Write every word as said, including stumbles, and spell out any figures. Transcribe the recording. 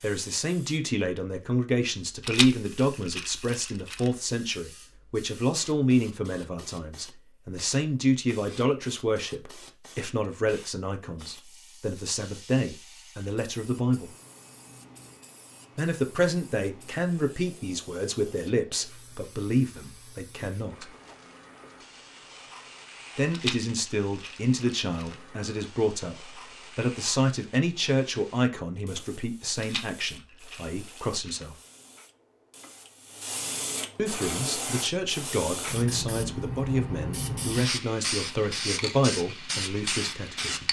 there is the same duty laid on their congregations to believe in the dogmas expressed in the fourth century, which have lost all meaning for men of our times, and the same duty of idolatrous worship, if not of relics and icons, than of the Sabbath day and the letter of the Bible. Men of the present day can repeat these words with their lips, but believe them they cannot. Then it is instilled into the child as it is brought up, that at the sight of any church or icon he must repeat the same action, that is cross himself. Lutherans, the Church of God coincides with a body of men who recognise the authority of the Bible and Luther's Catechism.